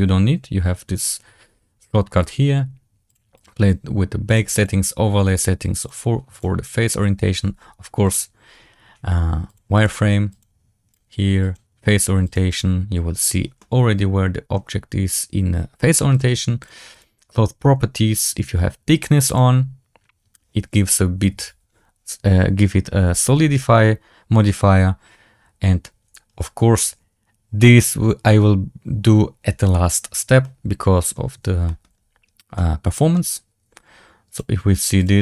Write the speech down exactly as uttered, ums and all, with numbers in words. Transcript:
you don't need. You have this shortcut here. Play with the bake settings, overlay settings for, for the face orientation. Of course, uh, wireframe here, face orientation. You will see already where the object is in uh, face orientation. Cloth properties, if you have thickness on, it gives a bit, uh, give it a solidify modifier. And of course, this I will do at the last step because of the uh, performance. So if we see this,